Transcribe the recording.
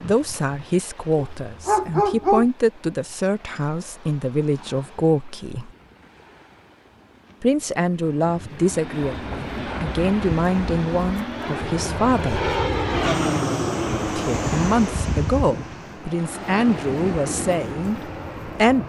Those are his quarters, and he pointed to the third house in the village of Gorkey. Prince Andrew laughed disagreeably, again reminding one of his father. But yet a month ago, Prince Andrew was saying, "And